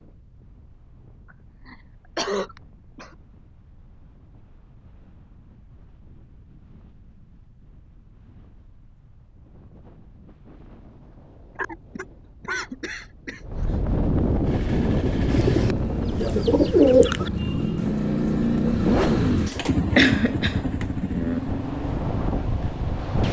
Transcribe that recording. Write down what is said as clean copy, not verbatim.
(no speech)